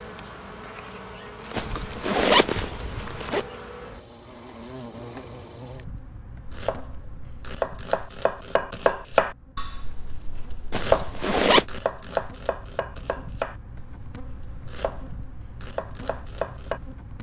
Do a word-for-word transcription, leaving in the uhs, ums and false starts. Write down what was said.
(no speech)